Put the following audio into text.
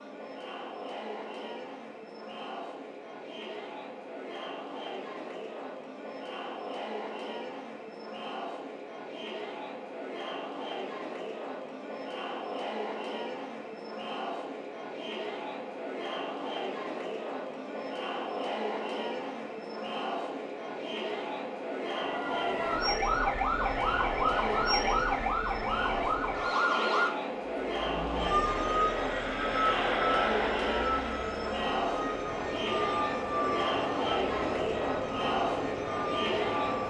(no speech)